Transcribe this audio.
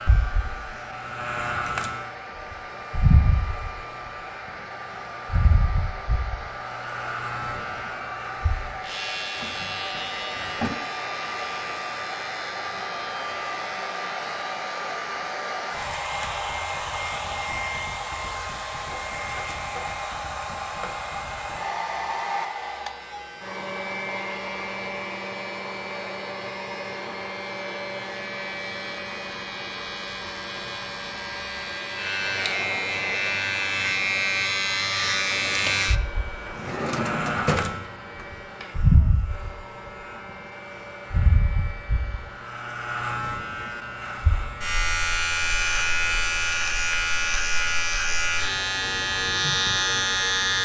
(no speech)